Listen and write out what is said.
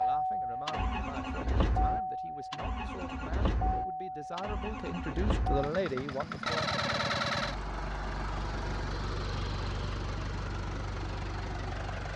laughing and remarking to my friend at the time that he was not the sort of man that would be desirable to introduce to the lady one before.